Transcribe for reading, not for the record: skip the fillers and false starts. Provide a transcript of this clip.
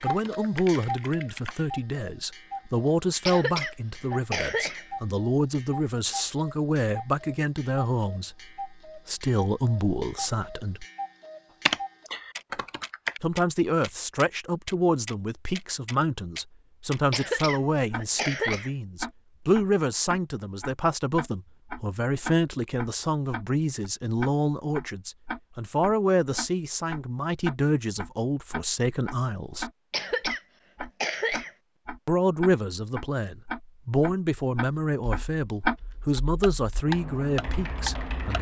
But when Ungol had grinned for 30 days, the waters fell back into the riverbeds, and the lords of the rivers slunk away back again to their homes. Still Ungol sat and... Sometimes the earth stretched up towards them with peaks of mountains, sometimes it fell away in steep ravines. Blue rivers sang to them as they passed above them, or very faintly came the song of breezes in lone orchards, and far away the sea sang mighty dirges of old forsaken isles. Broad rivers of the plain, born before memory or fable, whose mothers are 3 grey peaks, and